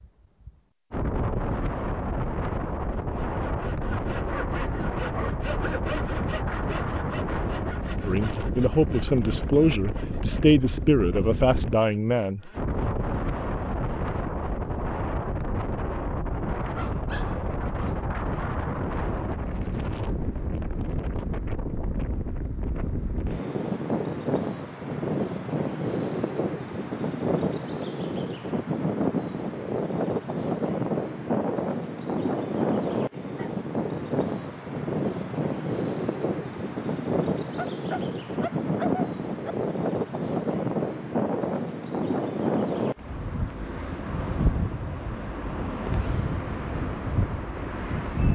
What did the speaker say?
In the hope of some disclosure to stay the spirit of a fast-dying man.